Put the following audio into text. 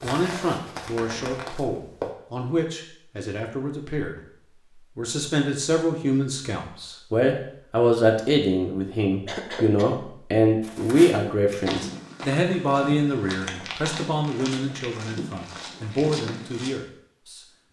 One in front bore a short pole, on which, as it afterwards appeared, were suspended several human scalps. Well, I was at Ealing with him, you know, and we are great friends. The heavy body in the rear pressed upon the women and children in front and bore them to the earth.